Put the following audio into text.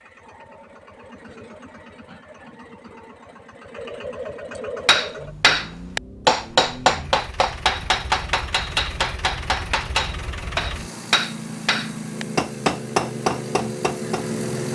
(no speech)